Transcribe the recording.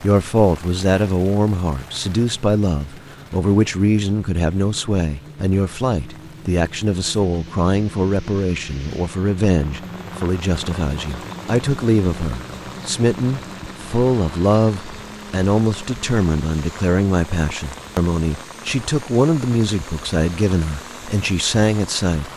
Your fault was that of a warm heart seduced by love, over which reason could have no sway, and your flight, the action of a soul crying for reparation or for revenge, fully justifies you. I took leave of her, smitten, full of love, and almost determined on declaring my passion. Harmony, she took one of the music books I had given her, and she sang at sight.